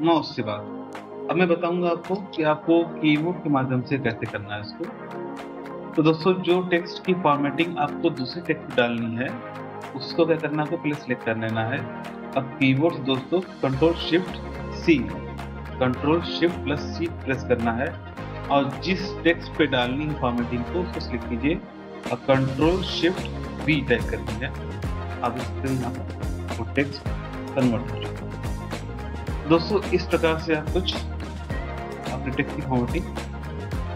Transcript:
9 उससे बाद। अब मैं बताऊंगा आपको कि आपको कीबोर्ड के माध्यम से कैसे करना है इसको। तो दोस्तों जो टेक्स्ट की फॉर्मेटिंग आपको दूसरे टेक्स्ट डालनी है उसको क्या करना है, आपको पहले सिलेक्ट कर लेना है। अब कीबोर्ड दोस्तों कंट्रोल शिफ्ट प्लस सी प्रेस करना है और जिस टेक्स्ट पे डालनी है फॉर्मेटिंग को उसको सिलेक्ट कीजिए और कंट्रोल शिफ्ट वी टाइप करनी है। अब वो टेक्स्ट कन्वर्ट हो चुका है। दोस्तों इस प्रकार से आप कुछ अपने टेक्स्ट की फॉर्मेटिंग